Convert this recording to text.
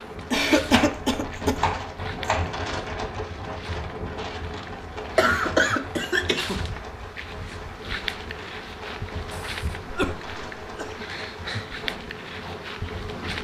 (no speech)